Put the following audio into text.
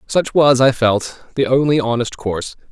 Such was, I felt, the only honest course.